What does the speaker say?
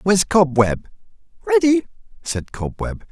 Where's Cobweb?" "Ready," said Cobweb.